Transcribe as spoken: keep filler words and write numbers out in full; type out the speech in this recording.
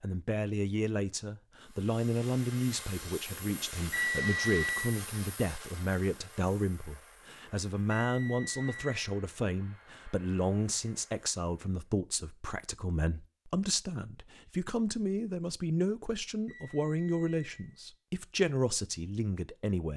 And then barely a year later, the line in a London newspaper which had reached him at Madrid chronicling the death of Marriott Dalrymple, as of a man once on the threshold of fame, but long since exiled from the thoughts of practical men. Understand, if you come to me, there must be no question of worrying your relations. If generosity lingered anywhere